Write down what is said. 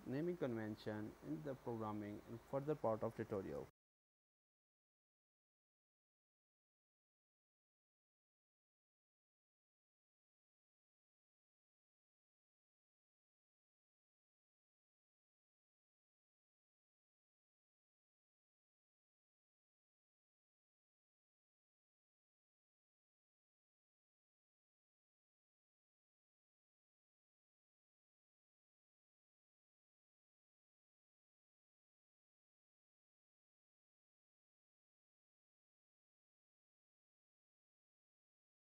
naming convention in the programming in further part of tutorial.